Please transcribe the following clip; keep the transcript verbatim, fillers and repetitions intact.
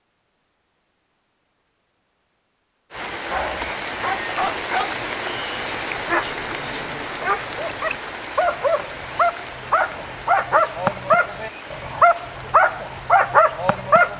(no speech)